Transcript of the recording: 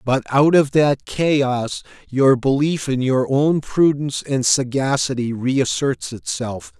But out of that chaos, your belief in your own prudence and sagacity reasserts itself.